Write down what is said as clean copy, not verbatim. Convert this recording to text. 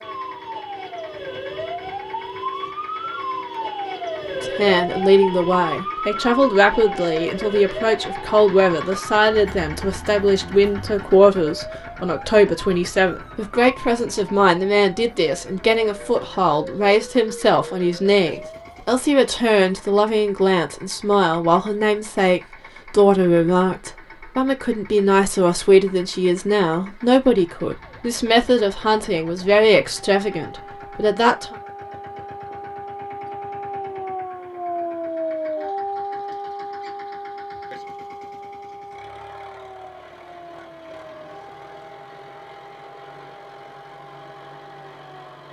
And leading the way. They travelled rapidly until the approach of cold weather decided them to establish winter quarters on October 27th. With great presence of mind, the man did this, and getting a foothold, raised himself on his knees. Elsie returned the loving glance and smile, while her namesake daughter remarked, "Mama couldn't be nicer or sweeter than she is now. Nobody could." This method of hunting was very extravagant, but at that time